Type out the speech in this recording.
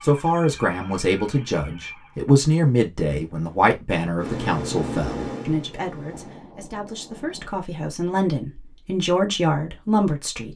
So far as Graham was able to judge, it was near midday when the white banner of the council fell. Edwards established the first coffee house in London, in George Yard, Lombard Street.